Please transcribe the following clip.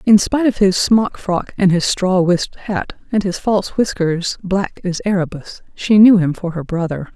In spite of his smock frock and his straw-wisped hat, and his false whiskers black as Erebus, she knew him for her brother.